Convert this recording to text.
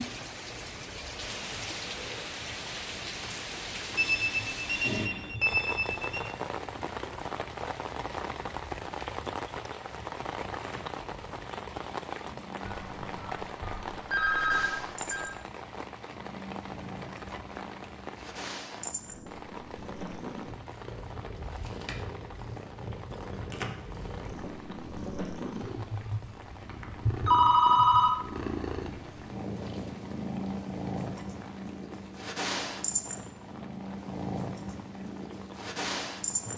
(no speech)